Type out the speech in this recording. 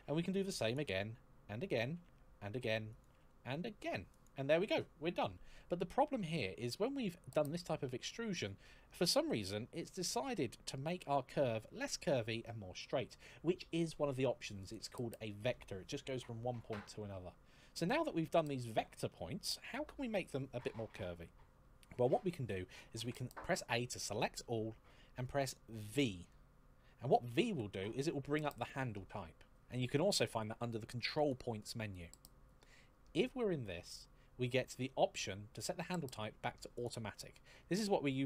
And we can do the same again, and again, and again, and again. And there we go, we're done. But the problem here is when we've done this type of extrusion, for some reason it's decided to make our curve less curvy and more straight, which is one of the options. It's called a vector. It just goes from one point to another. So now that we've done these vector points, how can we make them a bit more curvy? Well, what we can do is we can press A to select all and press V. And what V will do is it will bring up the handle type. And you can also find that under the control points menu. If we're in this, we get the option to set the handle type back to automatic. This is what we use